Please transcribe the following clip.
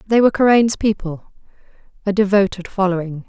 They were Karain's people, a devoted following,